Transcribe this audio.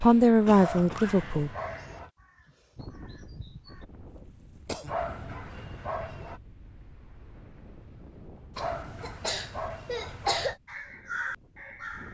upon their arrival at Liverpool.